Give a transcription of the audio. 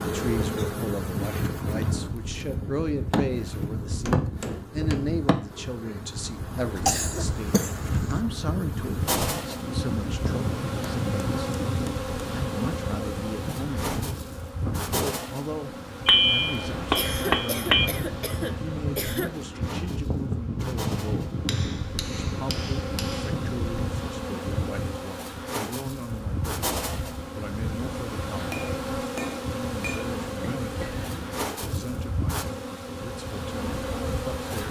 The trees were full of electric lights, which shed brilliant rays over the scene and enabled the children to see everything distinctly. "I'm sorry to have caused you so much trouble," said Mrs. "I'd much rather be at home. Although memories you made another strategic movement toward the goal, which promptly and effectually frustrated the white one. I rolled on my face, but I made no further comment. Presented myself at the Ritz Hotel upstairs.